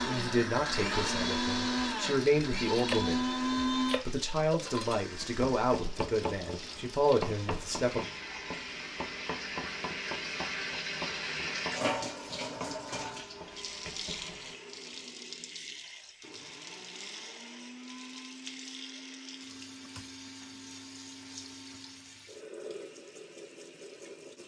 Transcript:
Eve did not take this out of him. She remained with the old woman. But the child's delight was to go out with the good man. She followed him with the step of...